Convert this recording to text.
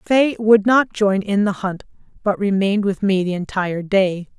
Faye would not join in the hunt, but remained with me the entire day.